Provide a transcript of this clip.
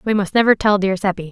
We must never tell dear Seppi.